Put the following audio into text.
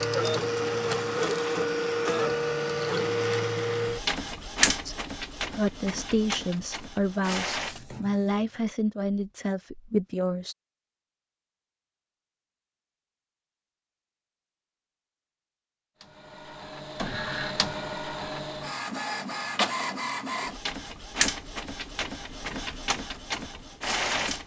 But the stations are vast. My life has entwined itself with yours.